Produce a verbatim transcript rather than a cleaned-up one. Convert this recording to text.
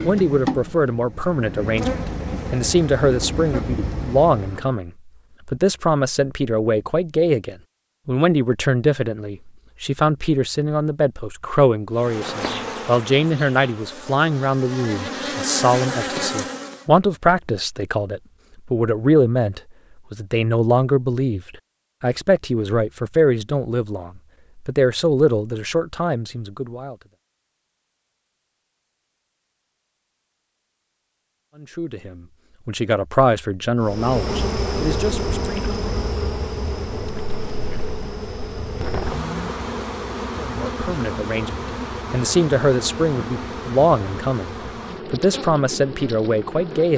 Wendy would have preferred a more permanent arrangement, and it seemed to her that spring would be long in coming. But this promise sent Peter away quite gay again. When Wendy returned diffidently, she found Peter sitting on the bedpost crowing gloriously, while Jane in her nightie was flying round the room in solemn ecstasy. Want of practice, they called it, but what it really meant was that they no longer believed. I expect he was right, for fairies don't live long, but they are so little that a short time seems a good while to them. Untrue to him when she got a prize for general knowledge. It is just for spring. A more permanent arrangement, and it seemed to her that spring would be long in coming. But this promise sent Peter away quite gay.